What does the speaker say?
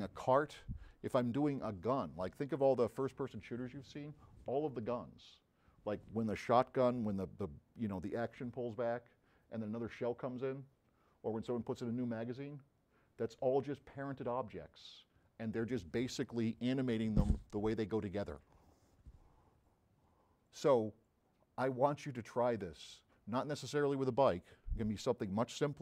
a cart, if I'm doing a gun, like think of all the first-person shooters you've seen, all of the guns. Like when the shotgun, when the action pulls back and then another shell comes in, or when someone puts in a new magazine, that's all just parented objects. And they're just basically animating them the way they go together. So I want you to try this, not necessarily with a bike. It can be something much simpler.